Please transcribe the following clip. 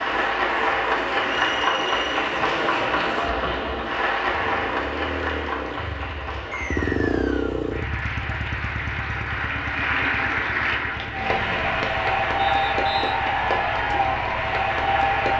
(no speech)